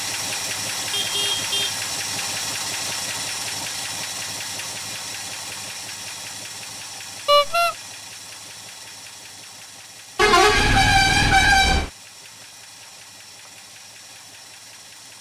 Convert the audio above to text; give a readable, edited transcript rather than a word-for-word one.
(no speech)